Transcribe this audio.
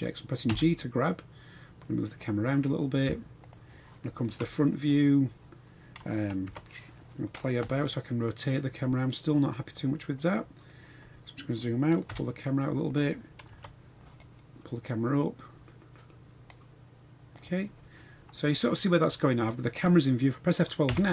I'm pressing G to grab. I'm going to move the camera around a little bit. I'm going to come to the front view. I'm going to play about so I can rotate the camera. I'm still not happy too much with that. So I'm just going to zoom out, pull the camera out a little bit, pull the camera up. Okay, so you sort of see where that's going now. I've got the cameras in view. If I press F12 now,